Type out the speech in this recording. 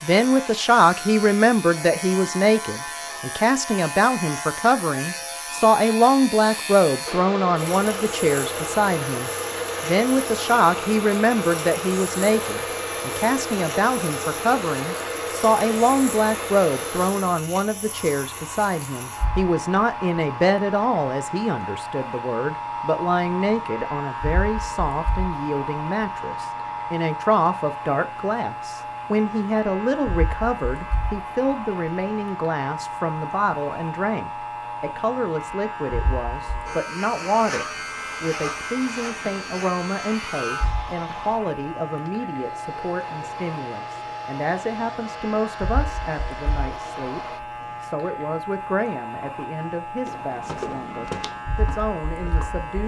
Then with a shock he remembered that he was naked, and casting about him for covering, saw a long black robe thrown on one of the chairs beside him. Then with a shock he remembered that he was naked, and casting about him for covering, saw a long black robe thrown on one of the chairs beside him. He was not in a bed at all as he understood the word, but lying naked on a very soft and yielding mattress, in a trough of dark glass. When he had a little recovered, he filled the remaining glass from the bottle and drank. A colorless liquid it was, but not water, with a pleasing faint aroma and taste, and a quality of immediate support and stimulus. And as it happens to most of us after the night's sleep, so it was with Graham at the end of his fast slumber, its own in the subdued